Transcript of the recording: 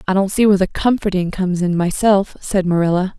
I don't see where the comforting comes in myself, said Marilla.